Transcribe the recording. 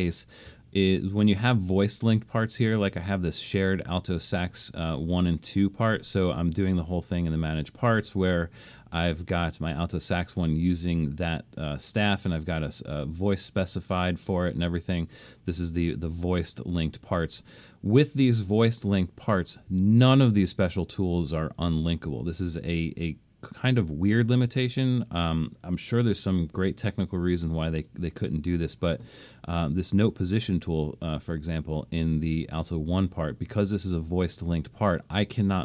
case is when you have voice linked parts here, like I have this shared alto sax 1 and 2 part. So I'm doing the whole thing in the manage parts where I've got my alto sax one using that staff, and I've got a voice specified for it and everything. This is the voiced linked parts. With these voiced linked parts, none of these special tools are unlinkable. This is a kind of weird limitation. I'm sure there's some great technical reason why they couldn't do this, but this note position tool, for example, in the alto 1 part, because this is a voiced linked part, I cannot